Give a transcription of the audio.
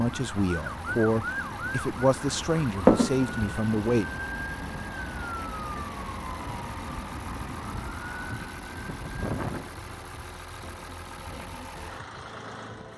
much as we are, or if it was the stranger who saved me from the wake.